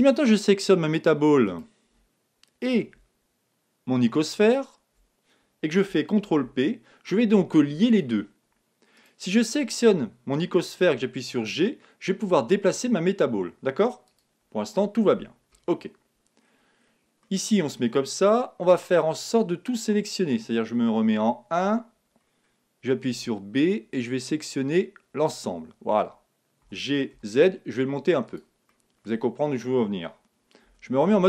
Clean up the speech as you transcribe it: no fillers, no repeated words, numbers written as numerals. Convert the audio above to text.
Si maintenant je sélectionne ma métaball et mon icosphère, et que je fais CTRL-P, je vais donc lier les deux. Si je sélectionne mon icosphère et que j'appuie sur G, je vais pouvoir déplacer ma métaball. D'accord? Pour l'instant, tout va bien. OK. Ici, on se met comme ça. On va faire en sorte de tout sélectionner. C'est-à-dire, je me remets en 1, j'appuie sur B et je vais sélectionner l'ensemble. Voilà. G, Z, je vais le monter un peu. Vous allez comprendre où je veux en venir. Je me remets en mode